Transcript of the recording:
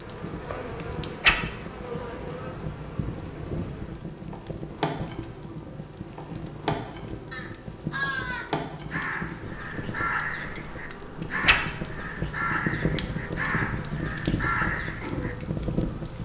(no speech)